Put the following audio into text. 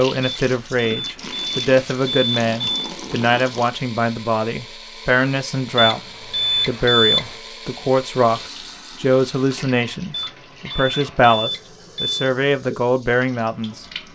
in a fit of rage. The death of a good man. The night of watching by the body. Barrenness and drought. The burial. The quartz rocks. Joe's hallucinations. The precious ballast. The survey of the gold-bearing mountains.